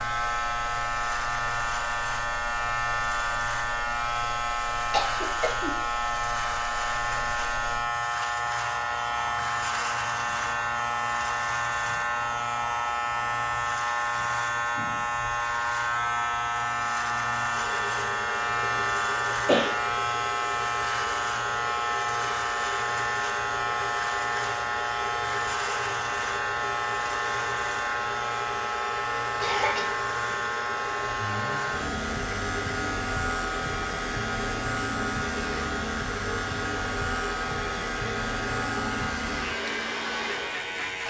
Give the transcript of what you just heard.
(no speech)